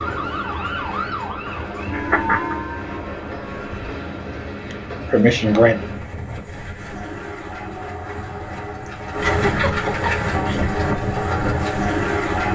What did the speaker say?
Permission granted.